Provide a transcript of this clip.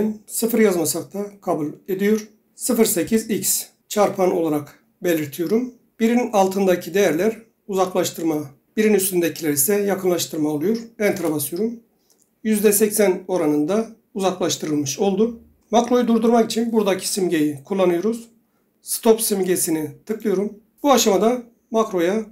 0 yazmasak da kabul ediyor. 0,8x çarpan olarak belirtiyorum. 1'in altındaki değerler uzaklaştırma, 1'in üstündekiler ise yakınlaştırma oluyor. Enter'a basıyorum. %80 oranında uzaklaştırılmış oldu. Makroyu durdurmak için buradaki simgeyi kullanıyoruz. Stop simgesini tıklıyorum. Bu aşamada makroya